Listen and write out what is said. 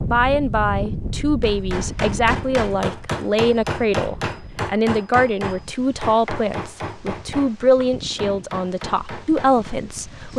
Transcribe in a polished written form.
By and by, 2 babies, exactly alike, lay in a cradle, and in the garden were 2 tall plants with 2 brilliant shields on the top. 2 elephants